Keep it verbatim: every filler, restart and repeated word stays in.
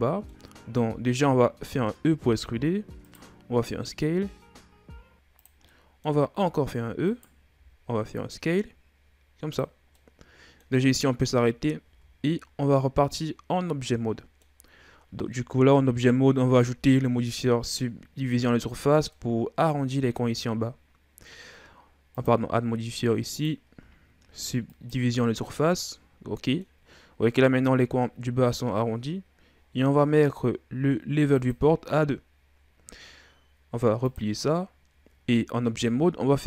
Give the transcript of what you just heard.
bar. Donc déjà on va faire un E pour extruder. On va faire un scale. On va encore faire un E. On va faire un scale. Comme ça. Déjà ici on peut s'arrêter. Et on va repartir en objet mode. Donc du coup là en objet mode on va ajouter le modifier subdivision de surface pour arrondir les coins ici en bas. Ah, pardon, add modifier ici. Subdivision de surface. Ok. Vous voyez que là maintenant les coins du bas sont arrondis. Et on va mettre le level viewport à deux. On va replier ça. Et en objet mode on va faire